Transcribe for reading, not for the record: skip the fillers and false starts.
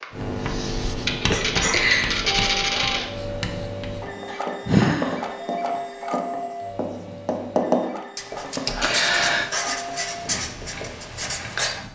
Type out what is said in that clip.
(no speech)